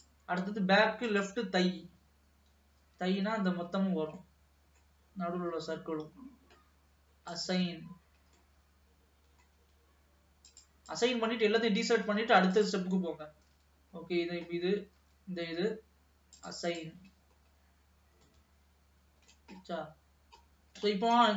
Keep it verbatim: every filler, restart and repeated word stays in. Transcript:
அடுத்தது back left தை தைனா அந்த மொத்தமும் வரும் நடுவுல உள்ள சர்க்கிளும் அசைன் அசைன் பண்ணிட்டு எல்லாத்தையும் டீசர்ட் பண்ணிட்டு அடுத்த ஸ்டெப்புக்கு போங்க ஓகே இது இது இந்த இது அசைன் சோ இப்போ